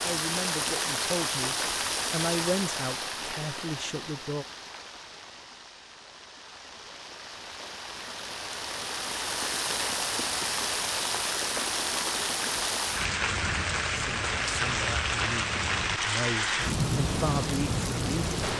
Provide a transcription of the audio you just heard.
I remembered what you told me, and I went out, carefully shut the door. And far be it from you.